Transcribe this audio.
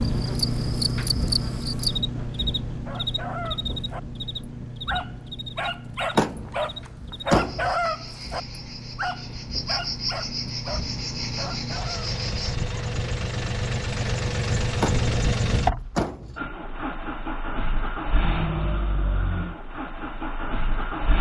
(no speech)